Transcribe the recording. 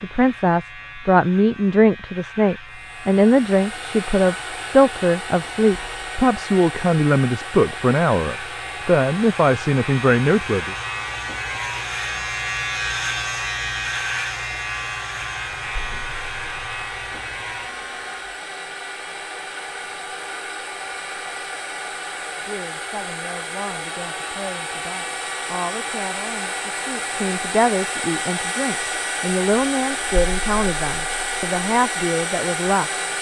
The princess brought meat and drink to the snake, and in the drink she put a philtre of sleep. "Perhaps you will kindly lend me this book for an hour. Then, if I see anything very noteworthy..." The 7-year-old one began to pray and to die. All the cattle and the sheep came together to eat and to drink, and the little man stood and counted them, to the half-beard that was left.